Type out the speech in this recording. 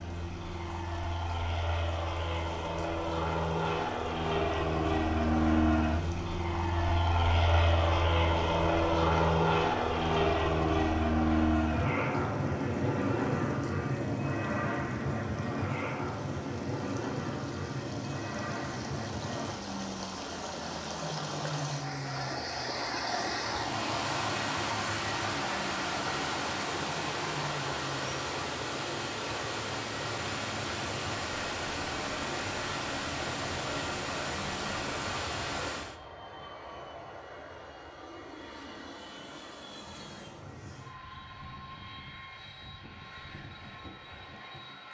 (no speech)